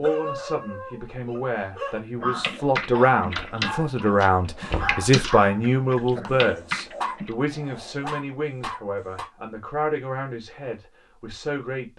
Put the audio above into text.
All of a sudden he became aware that he was flopped around and fluttered around as if by innumerable birds. The whizzing of so many wings, however, and the crowding around his head was so great